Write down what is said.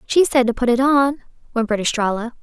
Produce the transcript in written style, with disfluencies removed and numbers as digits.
She said to put it on, whimpered Estrella.